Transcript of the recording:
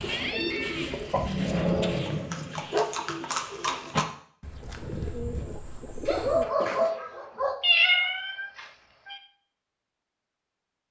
(no speech)